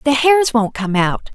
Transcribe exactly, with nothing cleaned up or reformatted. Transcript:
The hairs won't come out.